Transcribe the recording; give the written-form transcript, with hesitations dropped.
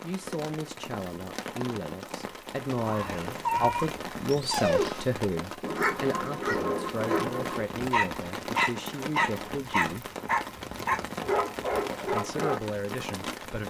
You saw Miss Challoner in Lennox, admired her, offered yourself to her, and afterwards wrote her a threatening letter because she rejected you. Considerable erudition, but of